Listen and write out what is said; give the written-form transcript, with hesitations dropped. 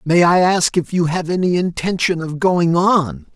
May I ask if you have any intention of going on?